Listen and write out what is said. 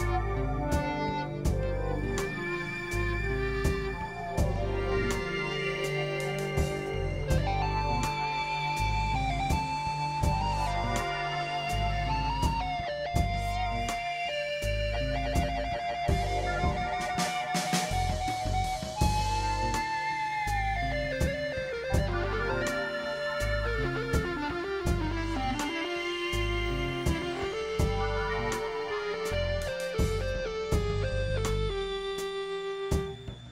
(no speech)